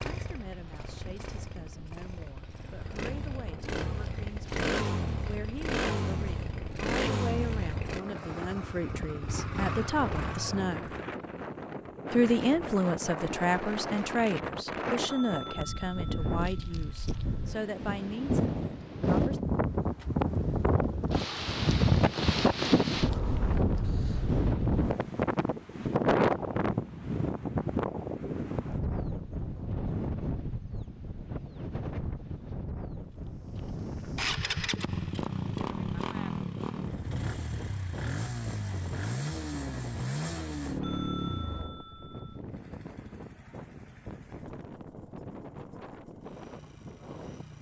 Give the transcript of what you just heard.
Master Meadow Mouse chased his cousin no more, but hurried away to Farmer Green's place, where he led the ring all the way around one of the young fruit trees, at the top of the snow. Through the influence of the trappers and traders, the chinook has come into wide use, so that by means of it robbers